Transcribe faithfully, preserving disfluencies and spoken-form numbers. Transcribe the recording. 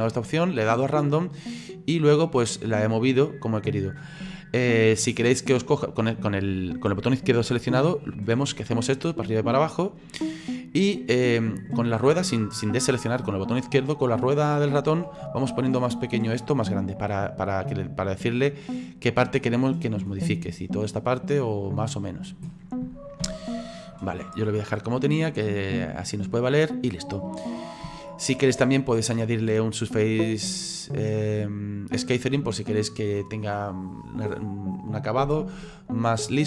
esta opción, le he dado a random y luego pues la he movido como he querido. Eh, si queréis que os coja con el, con, el, con el botón izquierdo seleccionado, vemos que hacemos esto para arriba y para abajo. Y eh, con la rueda, sin, sin deseleccionar, con el botón izquierdo, con la rueda del ratón, vamos poniendo más pequeño esto, más grande, para, para, que, para decirle qué parte queremos que nos modifique, si toda esta parte o más o menos. Vale, yo lo voy a dejar como tenía, que así nos puede valer y listo. Si queréis también podéis añadirle un Surface eh, Scattering por si queréis que tenga un, un acabado más liso.